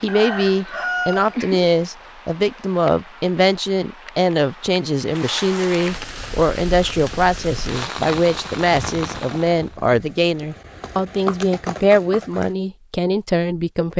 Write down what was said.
He may be, and often is, a victim of invention and of changes in machinery or industrial processes by which the masses of men are the gainer. All things being compared with money can in turn be compared